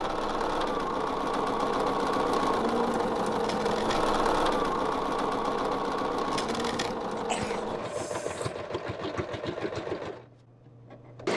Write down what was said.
(no speech)